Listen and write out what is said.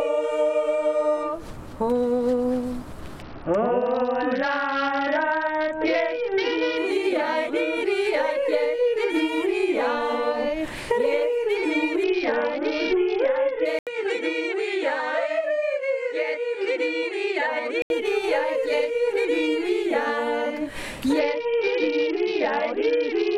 (no speech)